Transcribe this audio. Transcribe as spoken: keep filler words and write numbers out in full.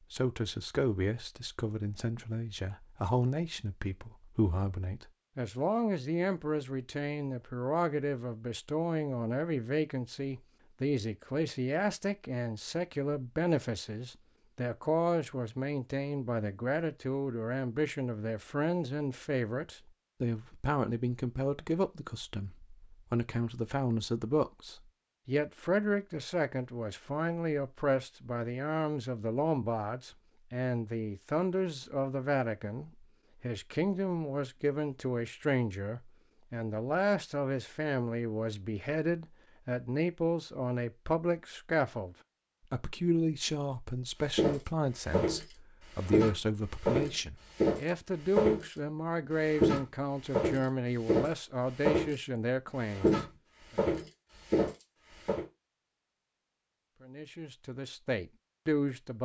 Sotus Ascobius discovered in Central Asia a whole nation of people who hibernate. As long as the emperors retain the prerogative of bestowing on every vacancy these ecclesiastic and secular benefices, their cause was maintained by the gratitude or ambition of their friends and favorites. They have apparently been compelled to give up the custom on account of the foulness of the books. Yet Frederick the Second was finally oppressed by the arms of the Lombards and the thunders of the Vatican. His kingdom was given to a stranger, and the last of his family was beheaded at Naples on a public scaffold. A peculiarly sharp and specially applied sense of the earth's overpopulation. If the dukes and margraves and counts of Germany were less audacious in their claims, pernicious to the state, reduced